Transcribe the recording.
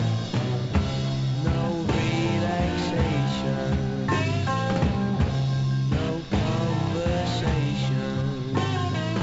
(no speech)